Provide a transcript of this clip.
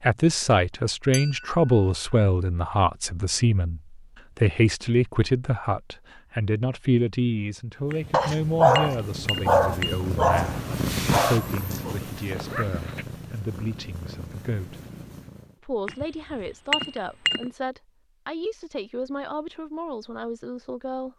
At this sight a strange trouble swelled in the hearts of the seamen. They hastily quitted the hut, and did not feel at ease until they could no more hear the sobbings of the old man, the croakings of the hideous bird, and the bleatings of the goat. Pause. Lady Harriet started up and said, "I used to take you as my arbiter of morals when I was a little girl."